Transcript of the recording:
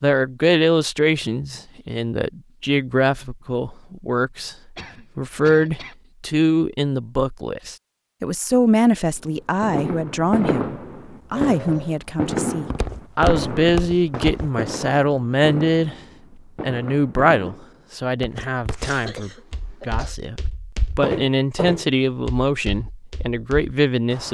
There are good illustrations in the geographical works referred to in the book list. It was so manifestly I who had drawn him, I whom he had come to seek. I was busy getting my saddle mended and a new bridle, so I didn't have time for gossip. But an intensity of emotion and a great vividness